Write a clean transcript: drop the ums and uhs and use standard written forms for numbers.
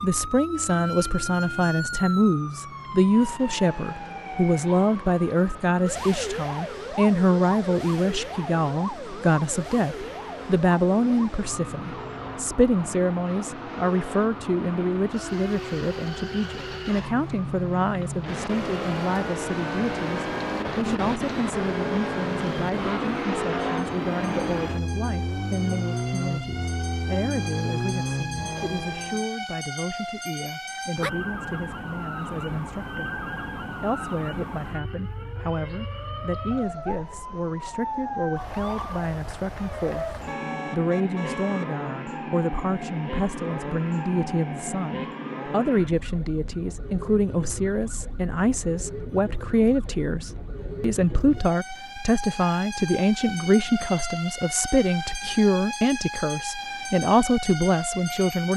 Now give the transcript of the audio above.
The spring sun was personified as Tammuz, the youthful shepherd, who was loved by the earth goddess Ishtar and her rival Ereshkigal, goddess of death, the Babylonian Persephone. Spitting ceremonies are referred to in the religious literature of ancient Egypt. In accounting for the rise of distinctive and rival city deities, we should also consider the influence of divergent conceptions regarding the origin of life in native communities. At Eridu, as we have seen, it was assured by devotion to Ea and obedience to his commands as an instructor. Elsewhere, it might happen, however, that Ea's gifts were restricted or withheld by an obstructing force, the raging storm god, or the parching, pestilence-bringing deity of the sun. Other Egyptian deities, including Osiris and Isis, wept creative tears. And Plutarch testify to the ancient Grecian customs of spitting to cure and to curse, and also to bless when children were